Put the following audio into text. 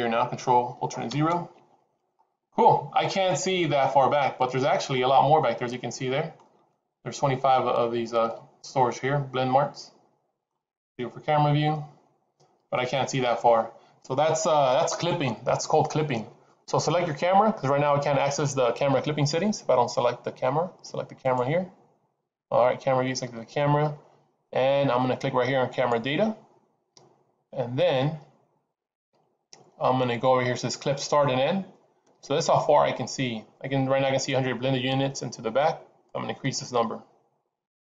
now control alternate 0. Cool. I can't see that far back, but there's actually a lot more back there, as you can see there. There's 25 of these storage here, blend marks. Do for camera view, but I can't see that far. So that's clipping. That's called clipping. So select your camera, because right now I can't access the camera clipping settings if I don't select the camera. Select the camera here. All right, camera view, select the camera, and I'm going to click right here on camera data, and then I'm going to go over here. It says clip start and end. So that's how far I can see. Right now I can see 100 blended units into the back. I'm going to increase this number.